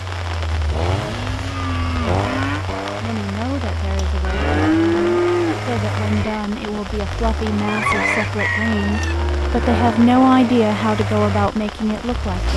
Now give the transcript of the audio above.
When you know that there is a way, so that when done it will be a fluffy mass of separate grains, but they have no idea how to go about making it look like that.